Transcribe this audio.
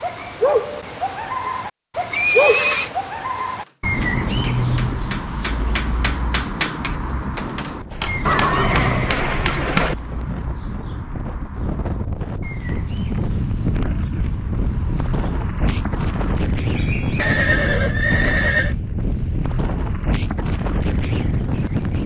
(no speech)